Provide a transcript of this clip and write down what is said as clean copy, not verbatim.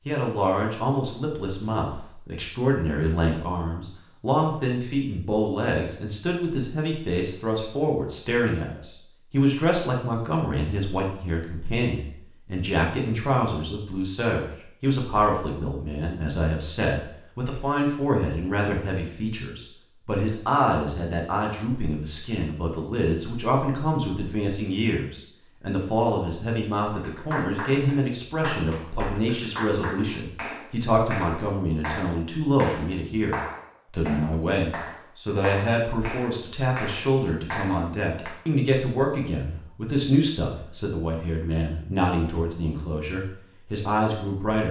He had a large, almost lipless mouth, extraordinarily lank arms, long thin feet and bow legs, and stood with his heavy face thrust forward, staring at us. He was dressed like Montgomery and his white haired companion, in jacket and trousers of blue serge. He was a powerfully built man, as I have said, with a fine forehead and rather heavy features, but his eyes had that odd drooping of the skin above the lids which often comes with advancing years, and the fall of his heavy mouth at the corners gave him an expression of pugnacious resolution. He talked to Montgomery in a tone too low for me to hear, stood in my way, so that I had perforce to tap his shoulder to come on deck. "To get to work again with this new stuff," said the white-haired man, nodding towards the enclosure. His eyes grew brighter.